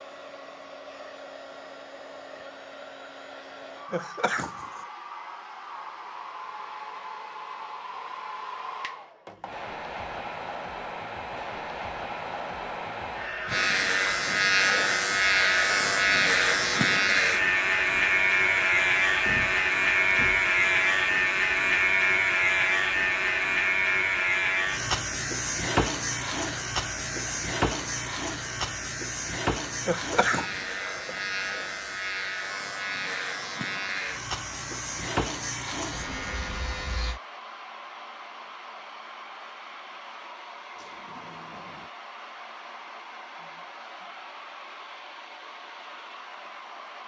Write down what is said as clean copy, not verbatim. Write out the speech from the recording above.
(no speech)